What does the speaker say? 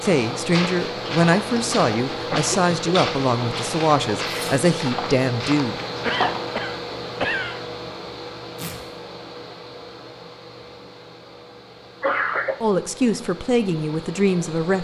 Say, stranger, when I first saw you, I sized you up along with the Siwashes as a heap damn dude. Whole excuse for plaguing you with the dreams of a wreck